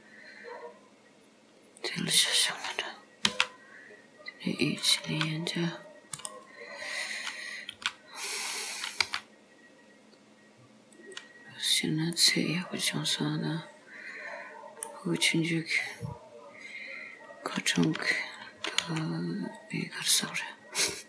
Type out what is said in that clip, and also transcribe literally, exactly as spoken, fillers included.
这个是什么的？这个玉麒麟眼罩。现在菜也不讲啥的，我进去看，各种看，都没个啥人。